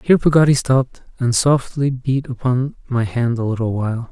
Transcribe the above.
Here Bugatti stopped and softly beat upon my hand a little while.